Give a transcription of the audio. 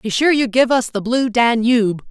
Be sure you give us the Blue Danube.